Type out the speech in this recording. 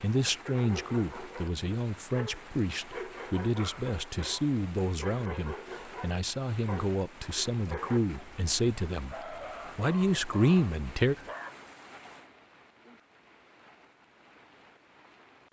In this strange group there was a young French priest who did his best to soothe those round him, and I saw him go up to some of the crew and say to them, "Why do you scream and tear